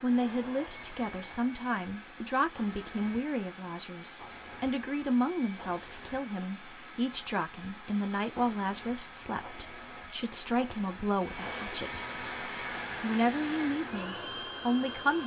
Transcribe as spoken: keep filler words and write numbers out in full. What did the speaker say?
When they had lived together some time, Draken became weary of Lazarus, and agreed among themselves to kill him. Each Draken, in the night while Lazarus slept, should strike him a blow with a hatchet. Whenever you need me, only come